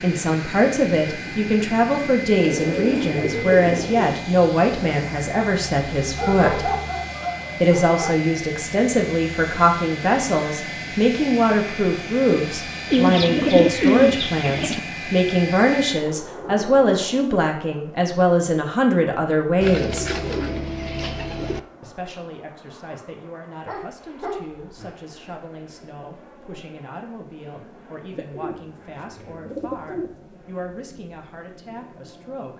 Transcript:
In some parts of it, you can travel for days in regions where as yet no white man has ever set his foot. It is also used extensively for caulking vessels, making waterproof roofs, lining cold storage plants, making varnishes, as well as shoe blacking, as well as in 100 other ways. Especially exercise that you are not accustomed to, such as shoveling snow, pushing an automobile, or even walking fast or far, you are risking a heart attack, a stroke,